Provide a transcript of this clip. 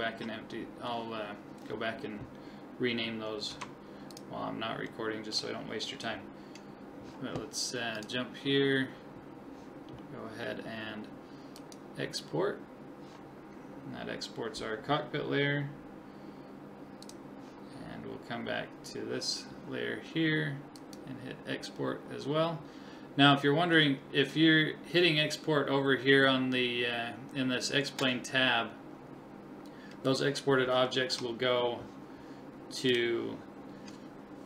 back and I'll go back and rename those while I'm not recording, just so I don't waste your time. But let's jump here, go ahead and export, and that exports our cockpit layer, and we'll come back to this layer here and hit export as well. Now if you're wondering, if you're hitting export over here on the in this X-Plane tab, those exported objects will go to